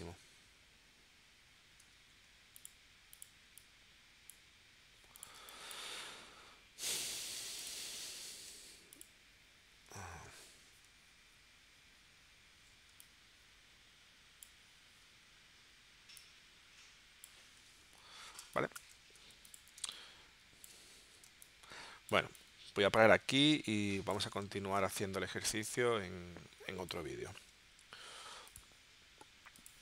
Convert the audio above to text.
¿Vale? Bueno, voy a parar aquí y vamos a continuar haciendo el ejercicio en otro vídeo.